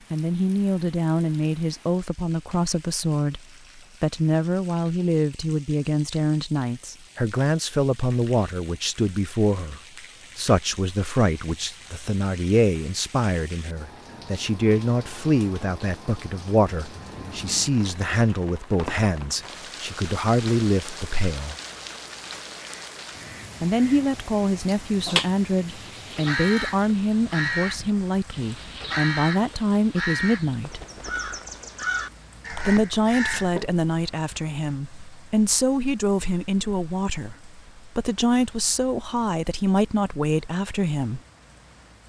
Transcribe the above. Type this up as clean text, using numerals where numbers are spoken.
And then he kneeled down and made his oath upon the cross of the sword, that never while he lived he would be against errant knights. Her glance fell upon the water which stood before her. Such was the fright which the Thénardier inspired in her, that she dared not flee without that bucket of water. She seized the handle with both hands. She could hardly lift the pail. And then he let call his nephew Sir Andred, and bade arm him and horse him lightly, and by that time it was midnight. Then the giant fled, and the knight after him, and so he drove him into a water. But the giant was so high that he might not wade after him.